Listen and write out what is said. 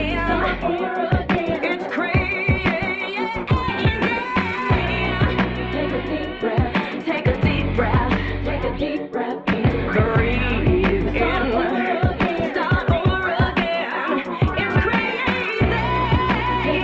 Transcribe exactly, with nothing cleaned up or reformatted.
(no speech)